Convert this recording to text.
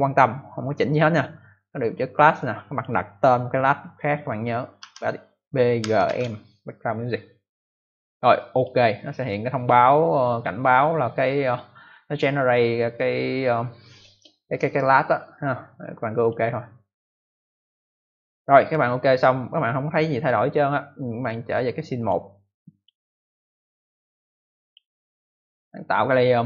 quan tâm, không có chỉnh gì hết nha. Nó đều cho class nè, các bạn đặt tên cái class khác các bạn nhớ BGM background music. Rồi ok, nó sẽ hiện cái thông báo cảnh báo là cái nó generate cái class đó ha. Các bạn cứ ok thôi. Rồi các bạn ok xong, các bạn không thấy gì thay đổi hết trơn á. Các bạn trở về cái scene 1. Bạn tạo cái layer